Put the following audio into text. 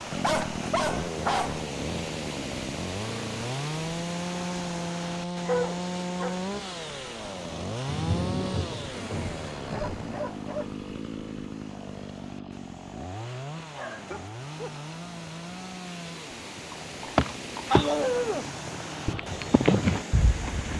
(no speech)